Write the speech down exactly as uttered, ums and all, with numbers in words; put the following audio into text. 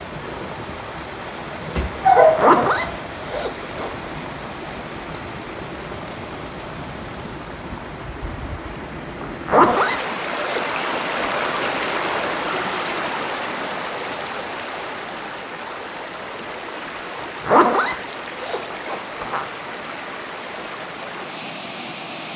(no speech)